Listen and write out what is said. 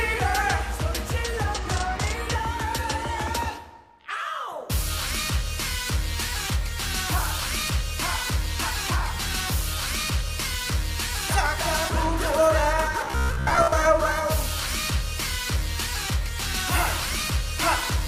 (no speech)